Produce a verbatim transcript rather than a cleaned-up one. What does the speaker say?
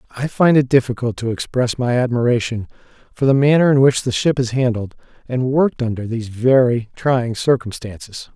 I find it difficult to express my admiration for the manner in which the ship is handled and worked under these very trying circumstances.